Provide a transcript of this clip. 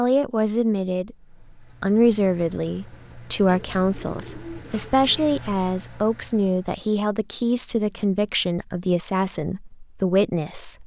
Eliot was admitted unreservedly to our councils, especially as Oakes knew that he held the keys to the conviction of the assassin, the witness.